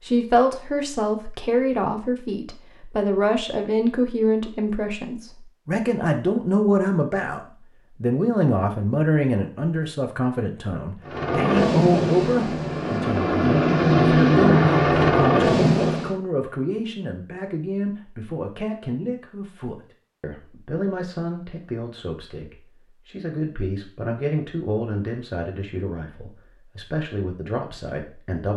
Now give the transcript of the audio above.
She felt herself carried off her feet by the rush of incoherent impressions. "Reckon I don't know what I'm about." Then wheeling off and muttering in an under self-confident tone, "Dang all over," continued, corner of creation and back again before a cat can lick her foot. "Billy, my son, take the old soap stick. She's a good piece, but I'm getting too old and dim-sighted to shoot a rifle, especially with the drop sight and double